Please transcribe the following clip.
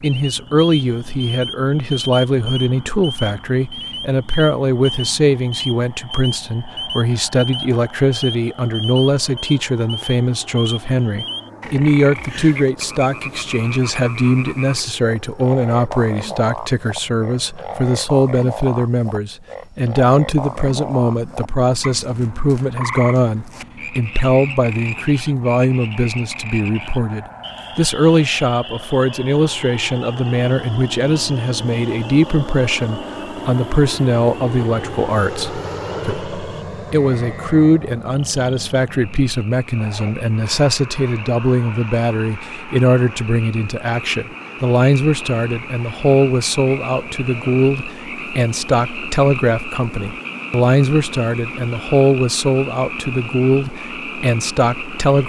In his early youth, he had earned his livelihood in a tool factory, and apparently with his savings he went to Princeton, where he studied electricity under no less a teacher than the famous Joseph Henry. In New York, the two great stock exchanges have deemed it necessary to own and operate a stock ticker service for the sole benefit of their members, and down to the present moment the process of improvement has gone on, impelled by the increasing volume of business to be reported. This early shop affords an illustration of the manner in which Edison has made a deep impression on the personnel of the electrical arts. It was a crude and unsatisfactory piece of mechanism and necessitated doubling of the battery in order to bring it into action. The lines were started and the whole was sold out to the Gould and Stock Telegraph Company. The lines were started and the whole was sold out to the Gould and Stock Telegraph